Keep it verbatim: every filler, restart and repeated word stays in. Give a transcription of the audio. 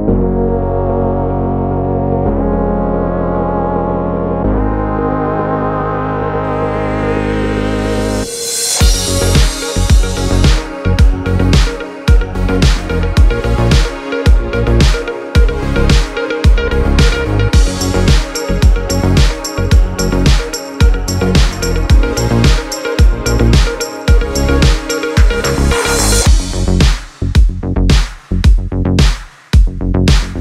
(no speech)